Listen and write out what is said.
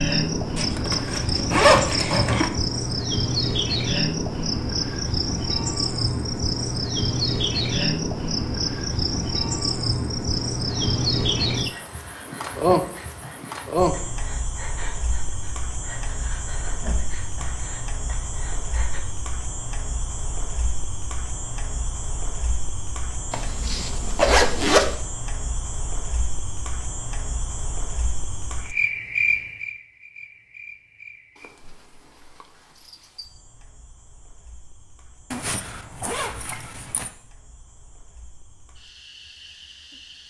(no speech)